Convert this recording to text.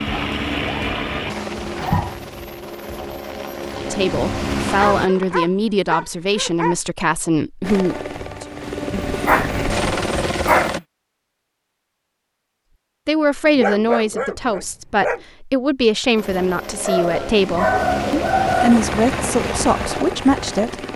table fell under the immediate observation of Mr. Casson, who... They were afraid of the noise of the toast, but it would be a shame for them not to see you at table. And his red silk socks, which matched it,